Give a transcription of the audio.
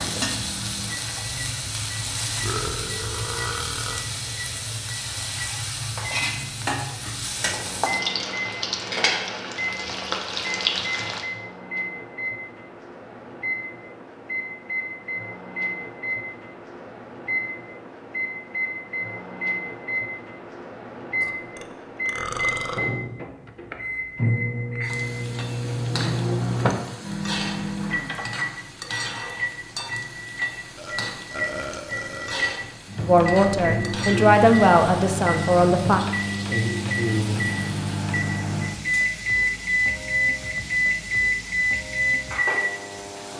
Warm water and dry them well at the sun or on the fat.